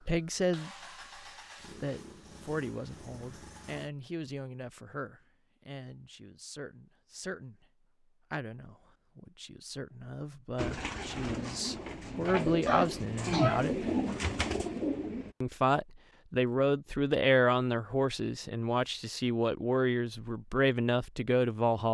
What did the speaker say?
Peg said that 40 wasn't old, and he was young enough for her, and she was certain, I don't know what she was certain of, but she was horribly obstinate about it. Fought, they rode through the air on their horses and watched to see what warriors were brave enough to go to Valhalla.